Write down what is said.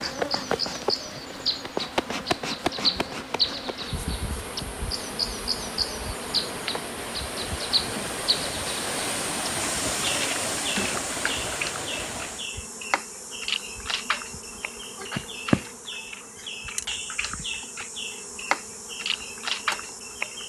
(no speech)